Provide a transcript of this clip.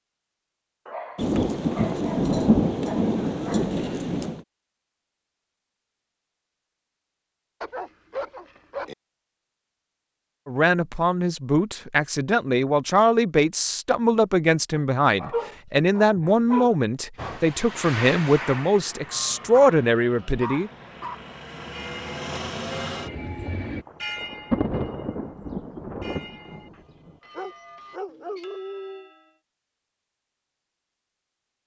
Ran upon his boot accidentally while Charley Bates stumbled up against him behind, and in that one moment they took from him with the most extraordinary rapidity.